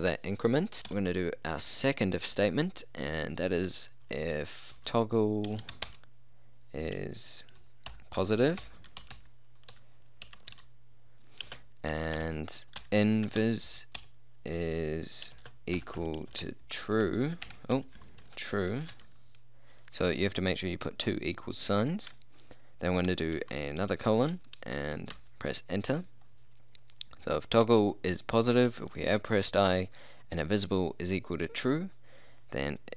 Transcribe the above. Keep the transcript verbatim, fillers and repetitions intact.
the increment. We're going to do our second if statement, and that is if toggle is positive and invis is equal to true. Oh, true. So you have to make sure you put two equal signs. Then we're going to do another colon and press enter. So if toggle is positive, if we have pressed I, and invisible is equal to true, then